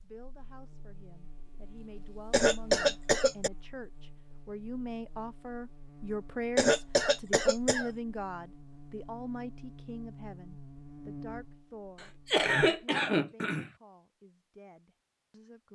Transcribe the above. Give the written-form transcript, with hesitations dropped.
Build a house for him, that he may dwell among you, and a church where you may offer your prayers to the only living God, the Almighty King of heaven. The dark Thor, whose name they call, is dead.